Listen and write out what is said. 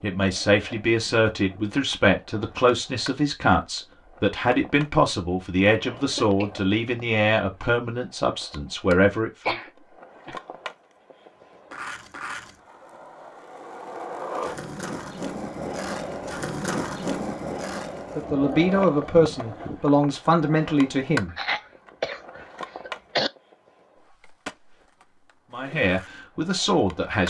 It may safely be asserted with respect to the closeness of his cuts that had it been possible for the edge of the sword to leave in the air a permanent substance wherever it flew, that the libido of a person belongs fundamentally to him. My hair with a sword that has